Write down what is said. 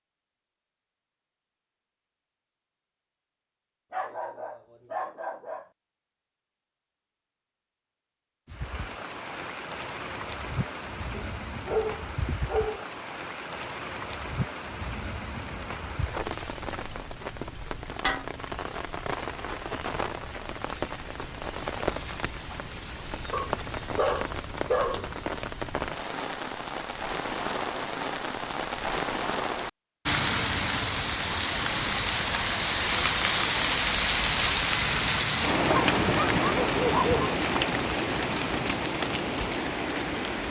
(no speech)